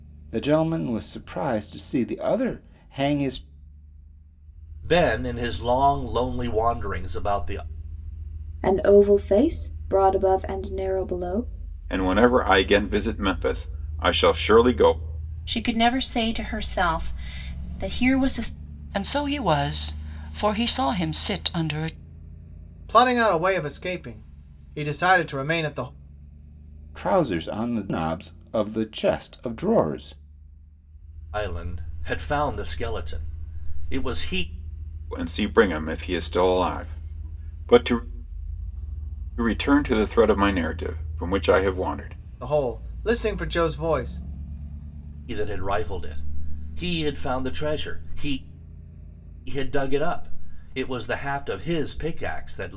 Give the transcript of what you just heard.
The gentleman was surprised to see the other hang his... Ben, in his long, lonely wanderings about the... An oval face, broad above and narrow below. And whenever I again visit Memphis, I shall surely go. She could never say to herself that here was a... And so he was, for he saw him sit under a... Plotting out a way of escaping, he decided to remain at the... Trousers on the knobs of the chest of drawers. Island had found the skeleton. It was he... And see Brigham if he is still alive. But to return to the thread of my narrative, from which I have wandered. The hole, listening for Joe's voice. He that had rifled it. He had found the treasure. He had dug it up. It was the haft of his pickaxe that...